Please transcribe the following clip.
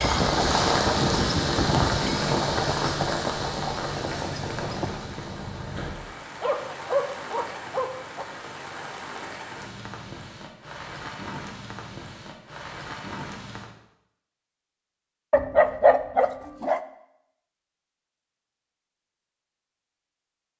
(no speech)